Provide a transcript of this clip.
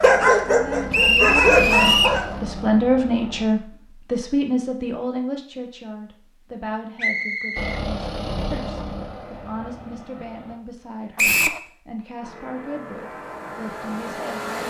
The splendour of nature, the sweetness of the old English churchyard, the bowed heads of good First, with honest Mr. Bantling beside her, and Caspar Goodwood, lifting his head high